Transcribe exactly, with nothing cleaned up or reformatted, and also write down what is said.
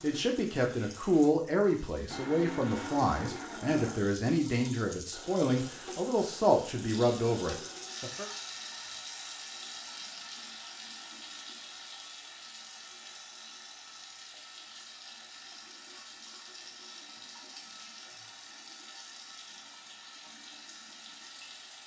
It should be kept in a cool, airy place away from the flies, and if there is any danger of it spoiling, a little salt should be rubbed over it. The first